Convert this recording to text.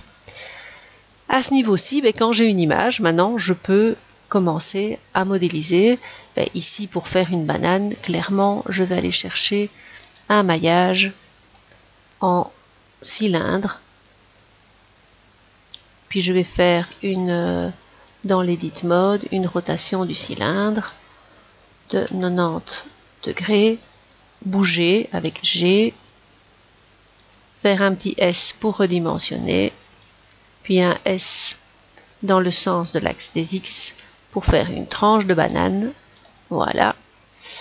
À ce niveau-ci, quand j'ai une image, maintenant je peux commencer à modéliser. Ici, pour faire une banane, clairement, je vais aller chercher un maillage en cylindre. Puis je vais faire dans l'Edit Mode, une rotation du cylindre de 90 degrés, bouger avec G, faire un petit S pour redimensionner, puis un S dans le sens de l'axe des X pour faire une tranche de banane. Voilà.